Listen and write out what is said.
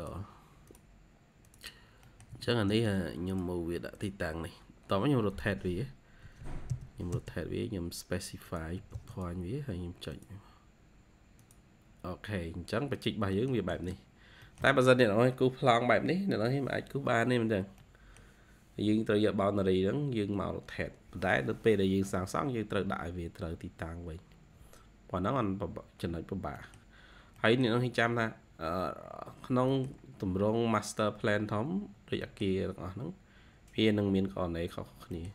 chắc là đây nhầm màu việt đã thì tàng này tao mới nhầm rotate vì nhầm rotate với nhầm specify thôi với hay nhầm chỉnh ok chẳng phải chỉnh bài hướng về bài này tại bây giờ này nói cứu plong bài này nó nói mà cứu ba này mình rằng dương từ giờ bao này đó dương màu thẹt đá được về để dương sáng sáng dương từ đại về từ thì tàng vậy còn nó còn chân này của bà thấy nó hay chăm ta nông tụm rong master plan thống rồi kia nó vì nâng miền còn này khó này